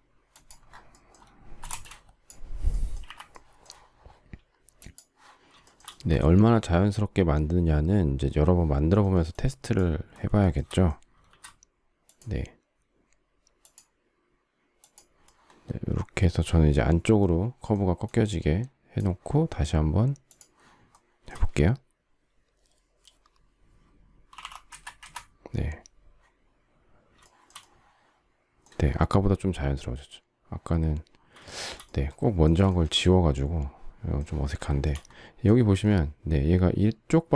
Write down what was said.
네, 얼마나 자연스럽게 만드느냐는 이제 여러 번 만들어 보면서 테스트를 해봐야겠죠. 네. 네, 이렇게 해서 저는 이제 안쪽으로 커브가 꺾여지게 해놓고 다시 한번 해볼게요. 네. 네, 아까보다 좀 자연스러워졌죠. 아까는 네, 꼭 먼저 한 걸 지워가지고 좀 어색한데, 여기 보시면 네, 얘가 이쪽